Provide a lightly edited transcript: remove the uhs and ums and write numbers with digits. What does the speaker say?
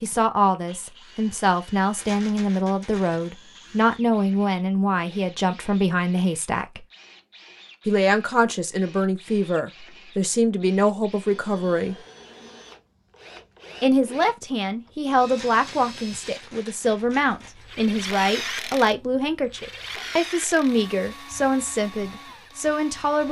He saw all this, himself now standing in the middle of the road, not knowing when and why he had jumped from behind the haystack. He lay unconscious in a burning fever. There seemed to be no hope of recovery. In his left hand, he held a black walking stick with a silver mount. In his right, a light blue handkerchief. Life is so meager, so insipid, so intolerably